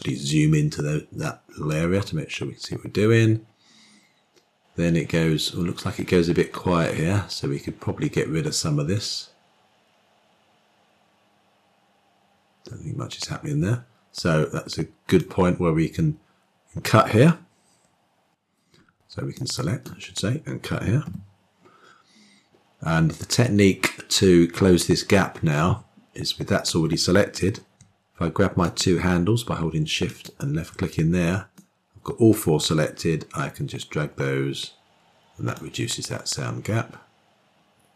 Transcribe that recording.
zoom into that little area to make sure we can see what we're doing. Then it goes, looks like it goes a bit quiet here, so we could probably get rid of some of this. Don't think much is happening there. So that's a good point where we can cut here. So we can select, I should say, and cut here. And the technique to close this gap now is with that's already selected. If I grab my two handles by holding Shift and left click in there, I've got all four selected, I can just drag those and that reduces that sound gap.